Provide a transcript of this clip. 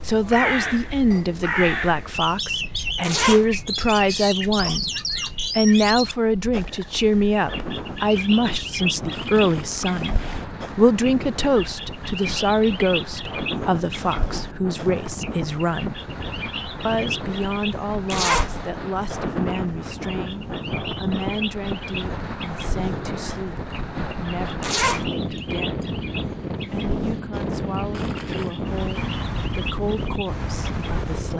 So that was the end of the Great Black Fox, and here is the prize I've won. And now for a drink to cheer me up, I've mushed since the earliest sun. We'll drink a toast to the sorry ghost of the fox whose race is run. Buzz beyond all laws that lust of man restrain, a man drank deep and sank to sleep, never to wake again. And the Yukon swallowed through a hole the cold corpse of the slain.